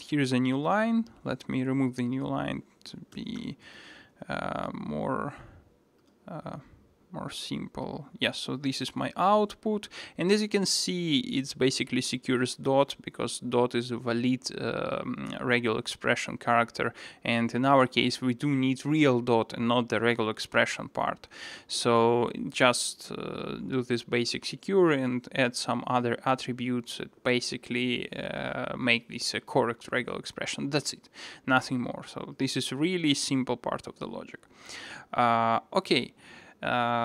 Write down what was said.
here's a new line. Let me remove the new line to be more simple. Yes, so this is my output, and as you can see, it's basically secures dot, because dot is a valid regular expression character, and in our case we do need real dot and not the regular expression part. So just do this basic secure and add some other attributes that basically make this a correct regular expression. That's it, nothing more. So this is a really simple part of the logic. Okay.